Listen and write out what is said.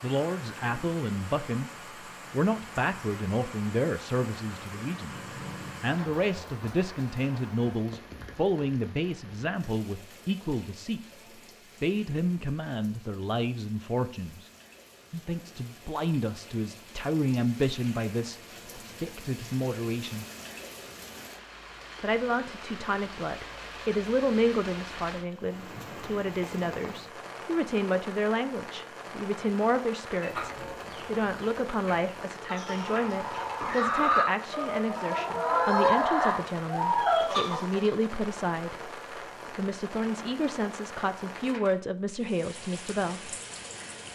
The lords Athol and Buchan were not backward in offering their services to the region, and the rest of the discontented nobles, following the base example with equal deceit, bade him command their lives and fortunes. He thinks to blind us to his towering ambition by this affected moderation. But I belong to Teutonic blood. It is little mingled in this part of England to what it is in others. We retain much of their language. We retain more of their spirits. We do not look upon life as a time for enjoyment, but as a time for action and exertion. On the entrance of the gentleman, it was immediately put aside, for Mr. Thornton's eager senses caught some few words of Mr. Hales to Mr. Bell.